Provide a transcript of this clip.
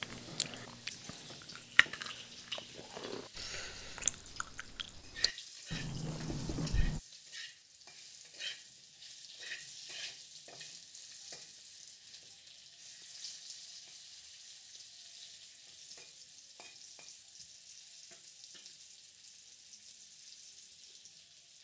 (no speech)